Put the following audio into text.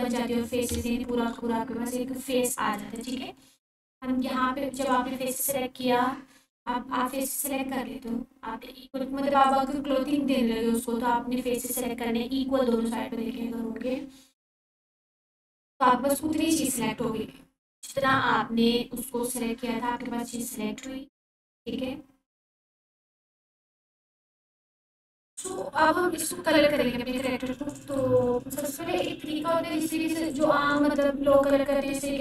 बन जाती है और फेसेस यानी पूरा आपके पास एक फेस आ जाता है। ठीक है, हम यहाँ पे जब आपने फेस सेलेक्ट किया, आप फेस सेलेक्ट कर लेते हो, आप इक्वल मतलब आप अगर क्लोथिंग दे रहे हो उसको तो आपने फेस सेलेक्ट करने इक्वल दोनों साइड पे देखे करोगे तो आपके पास उतनी चीज़ सेलेक्ट होगी जितना आपने उसको सेलेक्ट किया था, आपके पास चीज़ सेलेक्ट हुई। ठीक है, तो अब हम इसको कलर करेंगे अपने कैरेक्टर को। तो सबसे पहले एक तरीका होता है जिससे जो आम मतलब लोग कलर करते हैं,